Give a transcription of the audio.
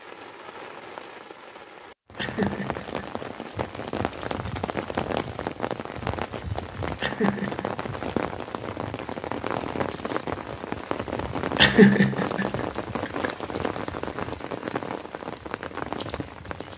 (no speech)